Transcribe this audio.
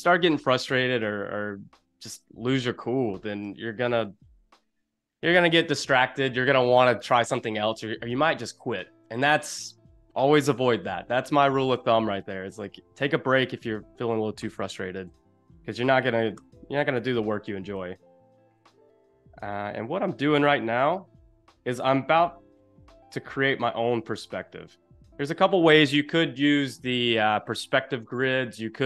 start getting frustrated or just lose your cool, then you're gonna get distracted. You're gonna want to try something else, or you might just quit. And that's always avoid that. That's my rule of thumb right there. It's like, take a break if you're feeling a little too frustrated, because you're not gonna do the work you enjoy. And what I'm doing right now is I'm about to create my own perspective. There's a couple ways you could use the perspective grids. You could